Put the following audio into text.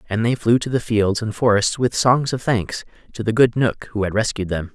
and they flew to the fields and forests with songs of thanks to the good Knook who had rescued them.